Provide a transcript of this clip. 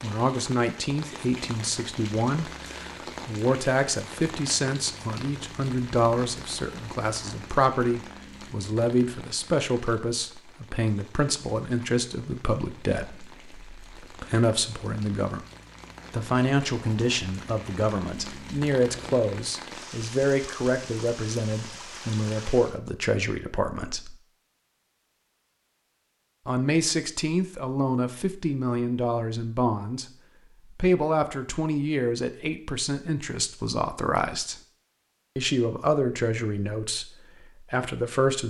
On August 19th, 1861, a war tax at 50 cents on each $100 of certain classes of property was levied for the special purpose of paying the principal and interest of the public debt and of supporting the government. The financial condition of the government near its close is very correctly represented in the report of the Treasury Department. On May 16th, a loan of $50 million in bonds, payable after 20 years at 8% interest, was authorized. Issue of other Treasury notes after the first of